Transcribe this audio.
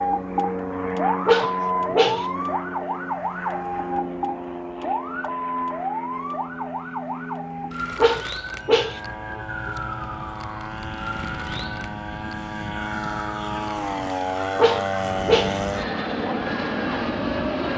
(no speech)